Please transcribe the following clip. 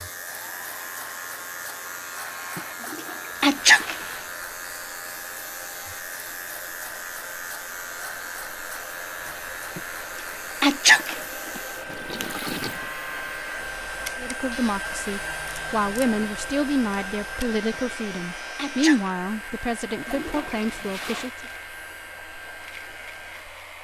Achoo! Achoo! Political democracy, while women were still denied their political freedom. Achoo! Meanwhile, the president could proclaim through official